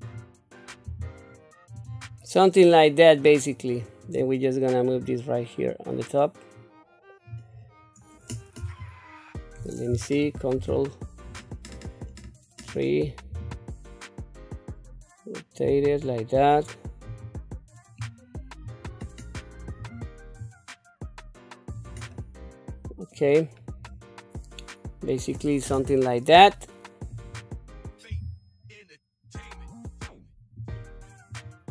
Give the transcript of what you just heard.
Something like that, basically. Then we're just gonna move this right here on the top. And let me see, Control 3. Rotate it like that. Okay. Basically something like that.